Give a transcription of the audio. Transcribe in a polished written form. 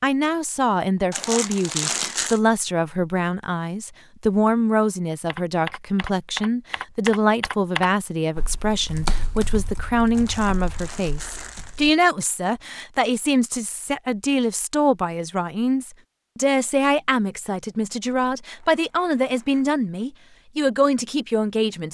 I now saw in their full beauty the luster of her brown eyes, the warm rosiness of her dark complexion, the delightful vivacity of expression which was the crowning charm of her face. "Do you notice, sir, that he seems to set a deal of store by his writings?" "Dare say I am excited, Mr. Gerard, by the honour that has been done me. You are going to keep your engagement,